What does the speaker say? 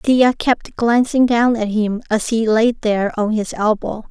Thea kept glancing down at him as he lay there on his elbow.